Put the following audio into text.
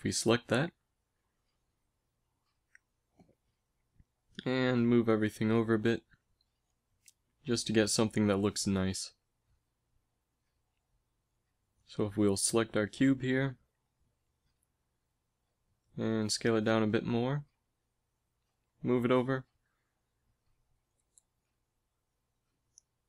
If we select that and move everything over a bit just to get something that looks nice. So if we'll select our cube here and scale it down a bit more, move it over,